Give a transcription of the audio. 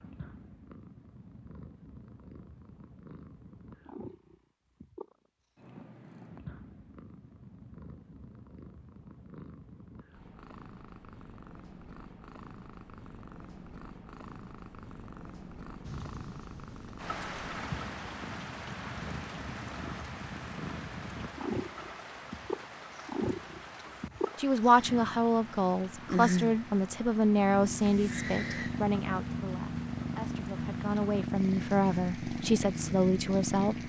She was watching a huddle of gulls clustered on the tip of a narrow, sandy spit running out to the left. Esterbrooke had gone away from me forever, she said slowly to herself.